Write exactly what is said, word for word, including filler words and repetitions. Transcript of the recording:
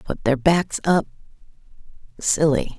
put their backs up. Silly.